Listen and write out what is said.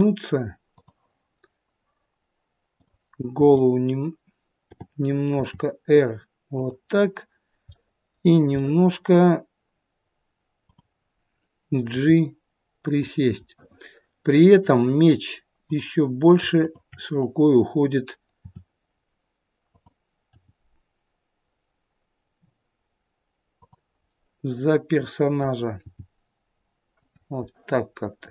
голову немножко R вот так и немножко G присесть. При этом меч еще больше с рукой уходит за персонажа. Вот так как-то.